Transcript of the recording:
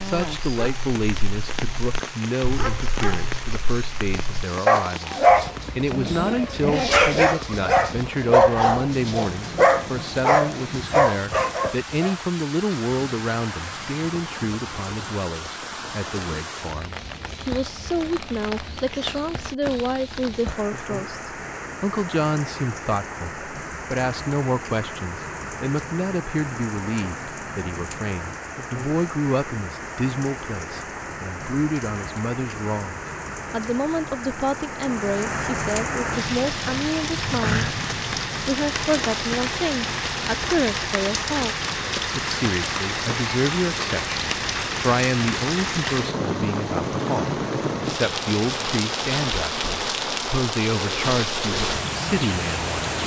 Such delightful laziness could brook no interference for the first days of their arrival, and it was not until Tildy McNutt ventured over on Monday mornings for a settlement with Mr. Merrick that any from the little world around them dared intrude upon the dwellers at the Wegg farm. He was so weak now, like a shrunk cedar wife with the hoarfrost. Uncle John seemed thoughtful, but asked no more questions, and McNutt appeared to be relieved that he refrained. The boy grew up in this dismal place, and brooded on his mother's wrongs. At the moment of the parting embrace, he said, with his most amiable smile, "You have forgotten one thing, a caress for yourself." But seriously, I deserve your exception, for I am the only conversable being about the Hall, except the old priest and Rascal. Suppose they overcharged you with 'city man' once.